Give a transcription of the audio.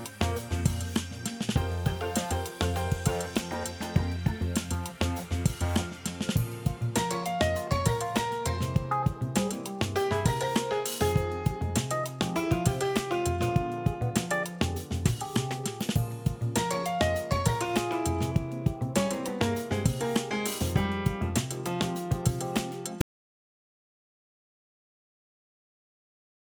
(no speech)